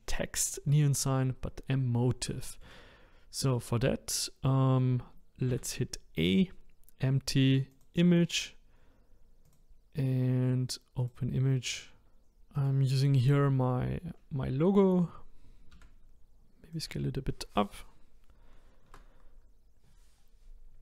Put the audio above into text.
text neon sign, but emotive. So for that, let's hit A, empty image, and open image. I'm using here my logo. Maybe scale it a bit up.